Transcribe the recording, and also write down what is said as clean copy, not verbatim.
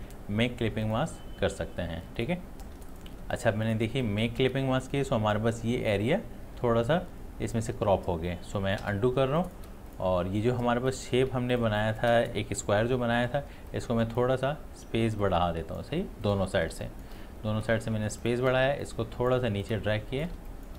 Make clipping mask कर सकते हैं। ठीक है, अच्छा मैंने देखी मेक क्लिपिंग मास्क की, सो हमारे पास ये एरिया थोड़ा सा इसमें से क्रॉप हो गए। सो मैं अंडू कर रहा हूँ और ये जो हमारे पास शेप हमने बनाया था, एक स्क्वायर जो बनाया था, इसको मैं थोड़ा सा स्पेस बढ़ा देता हूँ। सही, दोनों साइड से मैंने स्पेस बढ़ाया, इसको थोड़ा सा नीचे ड्रैग किया